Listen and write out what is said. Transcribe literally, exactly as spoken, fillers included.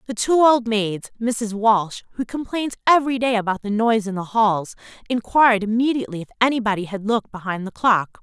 The two old maids, Missus Walsh, who complained every day about the noise in the halls, inquired immediately if anybody had looked behind the clock.